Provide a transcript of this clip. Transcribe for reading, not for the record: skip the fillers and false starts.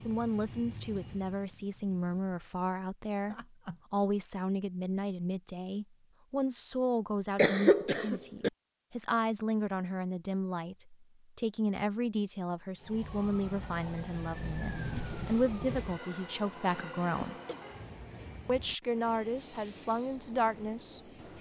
When one listens to its never-ceasing murmur afar out there, always sounding at midnight and midday, one's soul goes out to meet eternity. His eyes lingered on her in the dim light, taking in every detail of her sweet womanly refinement and loveliness, and with difficulty he choked back a groan. Which Gernardus had flung into darkness,